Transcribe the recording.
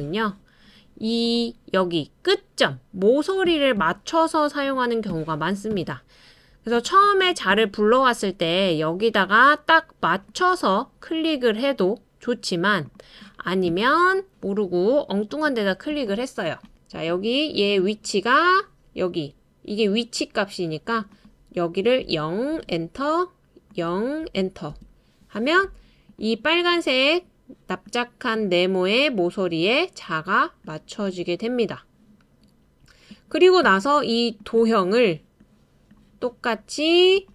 이 여기 끝점, 모서리를 맞춰서 사용하는 경우가 많습니다. 그래서 처음에 자를 불러왔을 때 여기다가 딱 맞춰서 클릭을 해도 좋지만 아니면 모르고 엉뚱한 데다 클릭을 했어요. 자, 여기 얘 위치가 여기 이게 위치 값이니까 여기를 0 엔터 0 엔터 하면 이 빨간색 납작한 네모의 모서리에 자가 맞춰지게 됩니다. 그리고 나서 이 도형을 똑같이